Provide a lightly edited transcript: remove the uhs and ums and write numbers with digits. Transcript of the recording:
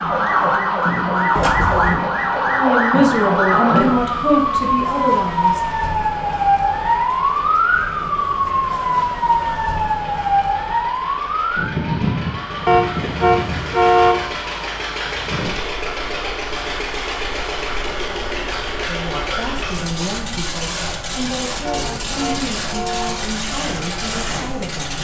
I am miserable and cannot hope to be otherwise. They walk faster than young people, and therefore are unused and cannot entirely keep a sight of them.